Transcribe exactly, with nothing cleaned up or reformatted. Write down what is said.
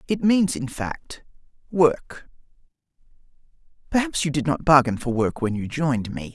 It means, in fact, work. Perhaps you did not bargain for work when you joined me.